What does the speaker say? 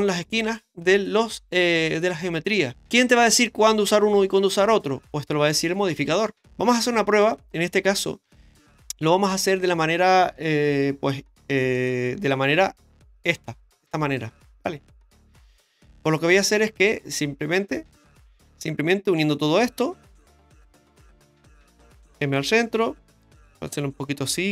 las esquinas de la geometría. ¿Quién te va a decir cuándo usar uno y cuándo usar otro? Pues te lo va a decir el modificador. Vamos a hacer una prueba. En este caso lo vamos a hacer de la manera esta manera, ¿vale? Pues lo que voy a hacer es que simplemente uniendo todo esto, M al centro, voy a hacerlo un poquito así.